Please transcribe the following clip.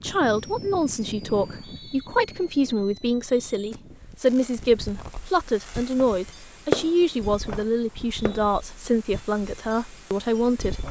"Child, what nonsense you talk! You quite confuse me with being so silly," said Mrs. Gibson, fluttered and annoyed, as she usually was with the Lilliputian darts Cynthia flung at her. "What I wanted.